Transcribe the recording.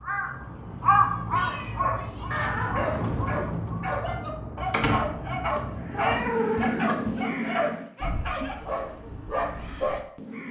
(no speech)